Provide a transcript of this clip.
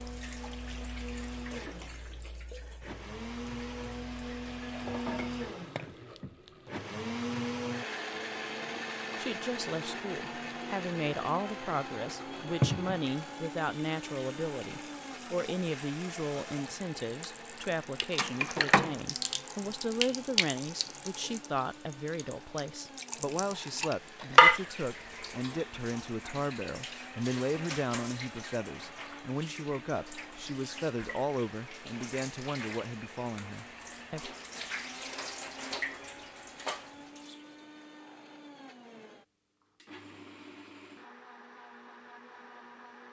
She had just left school, having made all the progress which money without natural ability, or any of the usual incentives to application, could attain, and was to live at the Rennies', which she thought a very dull place. But while she slept, the butcher took and dipped her into a tar barrel, and then laid her down on a heap of feathers, and when she woke up, she was feathered all over, and began to wonder what had befallen her.